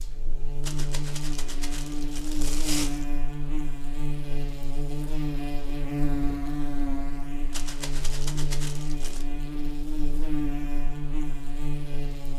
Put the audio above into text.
(no speech)